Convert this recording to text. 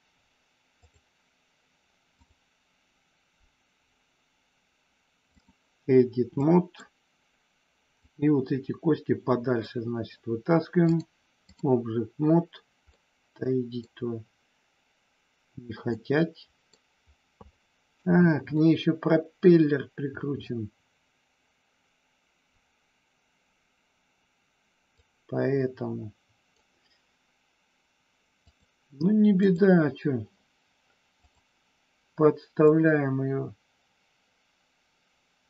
Edit Mode. И вот эти кости подальше, значит, вытаскиваем. Object Mode. Edit то не хотят. К ней еще пропеллер прикручен. Поэтому. Ну не беда, а что? Подставляем ее